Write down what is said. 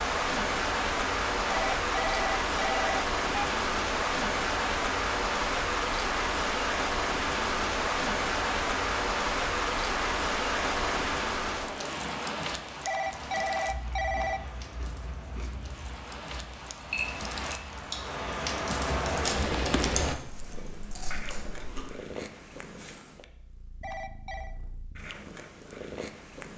(no speech)